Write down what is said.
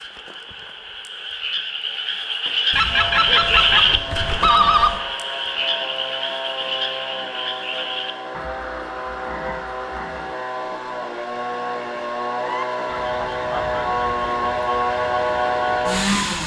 (no speech)